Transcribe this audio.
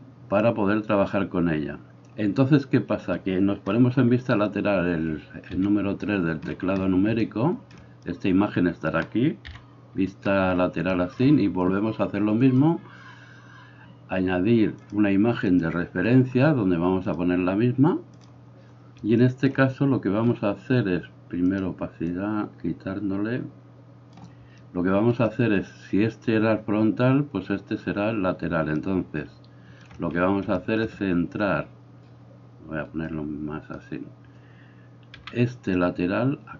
para poder trabajar con ella. Entonces, ¿qué pasa? Que nos ponemos en vista lateral el número 3 del teclado numérico. Esta imagen estará aquí, vista lateral así, y volvemos a hacer lo mismo. Añadir una imagen de referencia donde vamos a poner la misma. Y en este caso lo que vamos a hacer es, primero opacidad, quitándole. Lo que vamos a hacer es, si este era el frontal, pues este será el lateral. Entonces, lo que vamos a hacer es centrar. Voy a ponerlo más así. Este lateral